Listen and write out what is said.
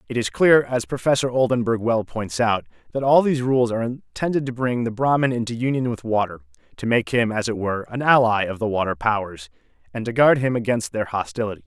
It is clear, as Professor Oldenburg well points out, that all these rules are intended to bring the Brahmin into union with water, to make him, as it were, an ally of the water powers, and to guard him against their hostility.